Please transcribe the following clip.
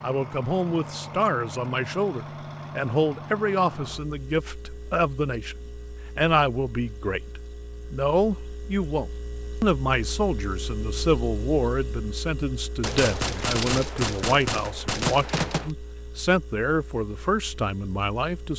I will come home with stars on my shoulder and hold every office in the gift of the nation, and I will be great. No, you won't. One of my soldiers in the Civil War had been sentenced to death. I went up to the White House in Washington, sent there for the first time in my life to